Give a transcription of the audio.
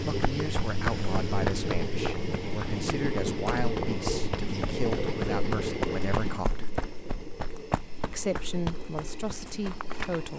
Buccaneers were outlawed by the Spanish, and were considered as wild beasts to be killed without mercy whenever caught. Exception, monstrosity, total.